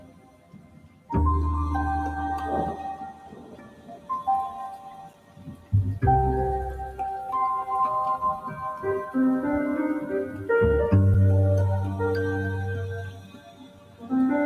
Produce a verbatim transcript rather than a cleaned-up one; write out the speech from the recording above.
(no speech)